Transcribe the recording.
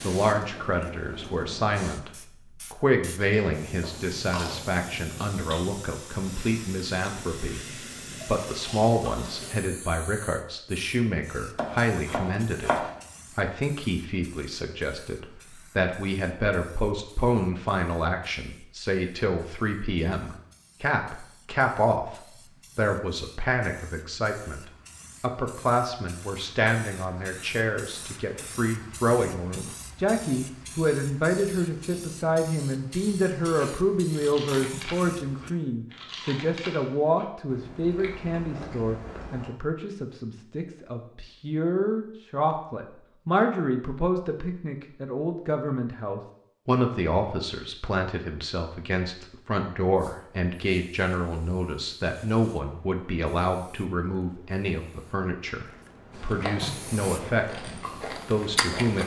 The large creditors were silent, Quig veiling his dissatisfaction under a look of complete misanthropy. But the small ones, headed by Rickards, the shoemaker, highly commended it. I think he feebly suggested that we had better postpone final action, say till 3 p.m. Cap off. There was a panic of excitement. Upperclassmen were standing on their chairs to get free throwing room. Jackie, who had invited her to sit beside him and beamed at her approvingly over his porridge and cream, suggested a walk to his favorite candy store and the purchase of some sticks of pure chocolate. Marjorie proposed a picnic at Old Government House. One of the officers planted himself against the front door and gave general notice that no one would be allowed to remove any of the furniture. Produced no effect. Those to whom it